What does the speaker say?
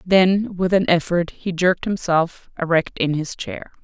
Then, with an effort, he jerked himself erect in his chair.